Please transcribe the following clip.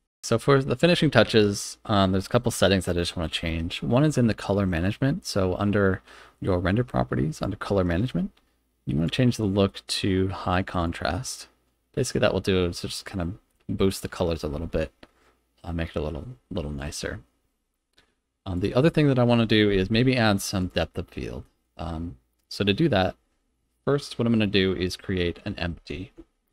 So for the finishing touches, there's a couple settings that I just want to change. One is in the color management. So under your render properties, under color management, you want to change the look to high contrast. Basically that will do is just kind of boost the colors a little bit, make it a little nicer. The other thing that I want to do is maybe add some depth of field. So to do that, first what I'm going to do is create an empty.